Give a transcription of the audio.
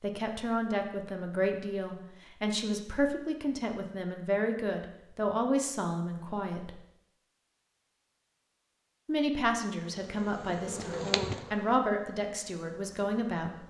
They kept her on deck with them a great deal, and she was perfectly content with them and very good, though always solemn and quiet. Many passengers had come up by this time, and Robert, the deck steward, was going about,